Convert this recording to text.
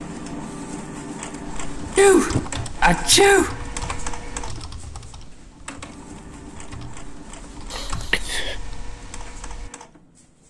Achoo!